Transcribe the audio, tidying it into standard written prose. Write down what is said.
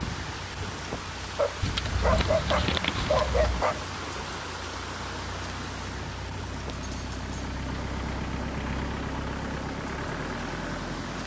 (no speech)